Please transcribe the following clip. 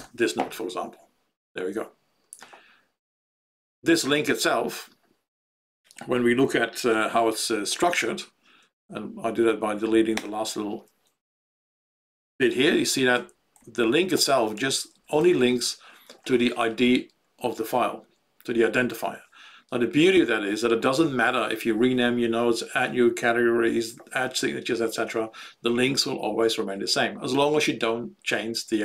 this node, for example. There we go. This link itself, when we look at how it's structured, and I do that by deleting the last little bit here, you see that the link itself just only links to the ID of the file, to the identifier. Now the beauty of that is that it doesn't matter if you rename your nodes, add new categories, add signatures, etc. The links will always remain the same, as long as you don't change the